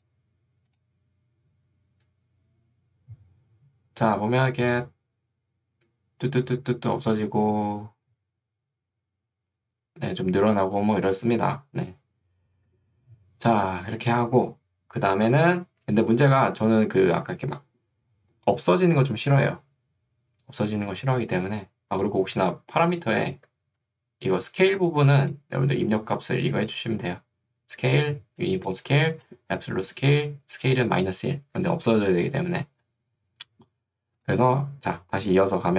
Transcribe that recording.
자, 보면 이렇게 뚜뚜뚜뚜뚜 없어지고, 네, 좀 늘어나고 뭐 이렇습니다. 네. 자, 이렇게 하고, 그 다음에는, 근데 문제가 저는 아까 이렇게 막 없어지는 거 좀 싫어해요. 없어지는 거 싫어하기 때문에. 그리고 혹시나 파라미터에 이거 스케일 부분은 여러분들 입력값을 이거 해주시면 돼요. 스케일, 유니폼 스케일, 앱솔루트 스케일, 스케일은 -1. 근데 없어져야 되기 때문에. 그래서, 자, 다시 이어서 가면